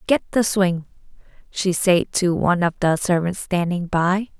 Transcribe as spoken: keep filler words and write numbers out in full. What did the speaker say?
"Get the swing," she said to one of the servants standing by.